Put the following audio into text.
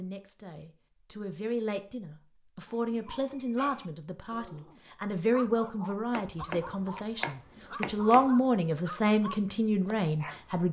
the next day to a very late dinner, affording a pleasant enlargement of the party and a very welcome variety to their conversation, which a long morning of the same continued rain had